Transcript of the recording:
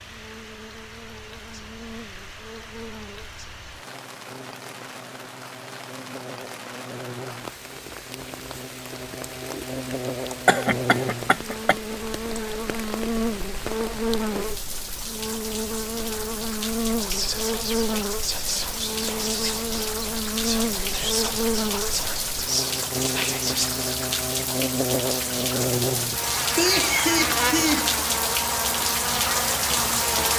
(no speech)